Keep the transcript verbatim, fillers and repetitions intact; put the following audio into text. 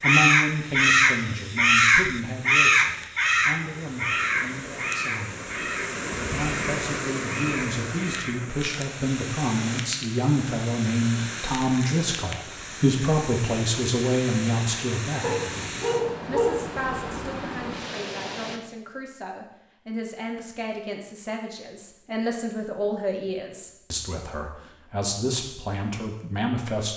A man came a stranger named Pudd'nhead Wilson, and a woman named Roxana. And presently the doings of these two pushed up into prominence a young fellow named Tom Driscoll, whose proper place was away on the obscure back. Missus Sparsit stood behind a tree like Robinson Crusoe in his ambuscade against the savages, and listened with all her ears. With her, as this planter manifested